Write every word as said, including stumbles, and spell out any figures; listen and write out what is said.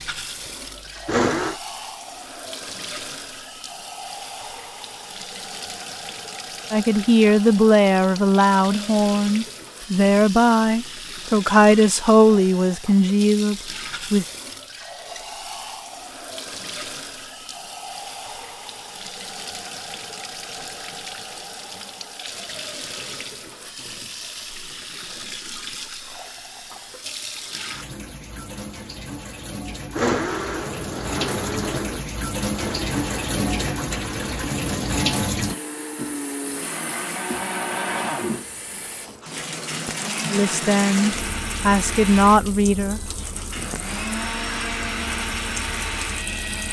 I could hear the blare of a loud horn. Thereby, Cocytus wholly was congealed with then, ask it not, reader.